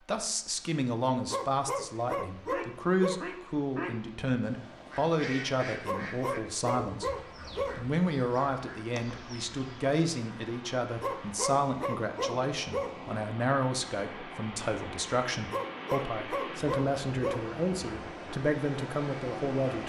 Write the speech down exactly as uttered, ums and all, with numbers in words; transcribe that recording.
Thus skimming along as fast as lightning, the crews, cool and determined, followed each other in awful silence. And when we arrived at the end, we stood gazing at each other in silent congratulation on our narrow escape from total destruction. Popeye sent a messenger to their own city to beg them to come with their whole levy